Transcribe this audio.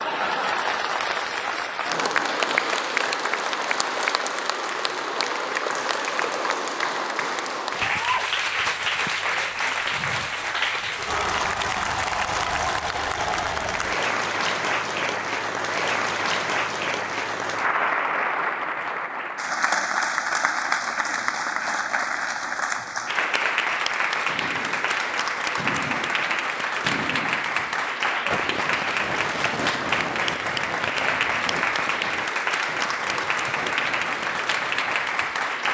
(no speech)